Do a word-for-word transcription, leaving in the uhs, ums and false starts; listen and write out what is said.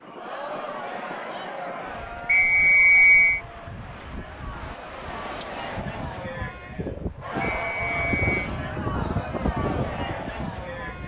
(no speech)